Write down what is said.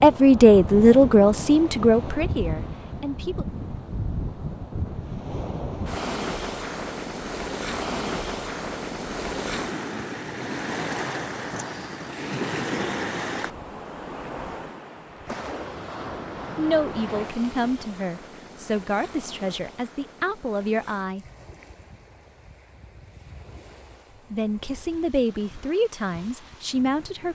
Every day the little girl seemed to grow prettier, and people no evil can come to her. So guard this treasure as the apple of your eye." Then kissing the baby 3 times, she mounted her